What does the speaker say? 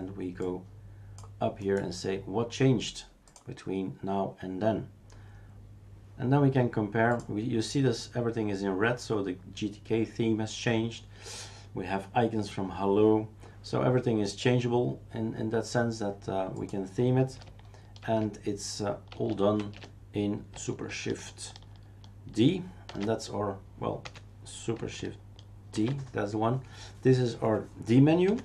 And we go up here and say what changed between now and then. And then we can compare. You see this, everything is in red, so the GTK theme has changed. We have icons from Hello, so everything is changeable in that sense that we can theme it, and it's all done in Super Shift D, and that's our, well, Super Shift D, that's the one. This is our D menu.